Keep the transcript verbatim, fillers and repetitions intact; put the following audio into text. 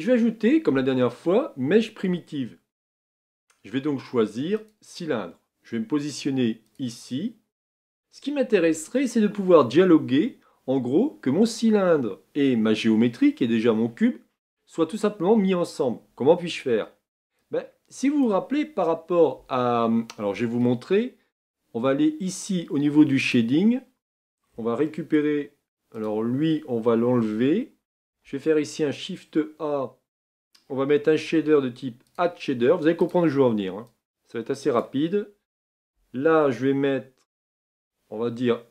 Je vais ajouter, comme la dernière fois, mèche primitive. Je vais donc choisir cylindre. Je vais me positionner ici. Ce qui m'intéresserait, c'est de pouvoir dialoguer, en gros, que mon cylindre et ma géométrie, qui est déjà mon cube, soient tout simplement mis ensemble. Comment puis-je faire? Ben, si vous vous rappelez par rapport à... Alors, je vais vous montrer. On va aller ici au niveau du shading. On va récupérer... Alors, lui, on va l'enlever. Je vais faire ici un Shift A. On va mettre un shader de type Add Shader. Vous allez comprendre où je veux en venir. Hein. Ça va être assez rapide. Là, je vais mettre, on va dire,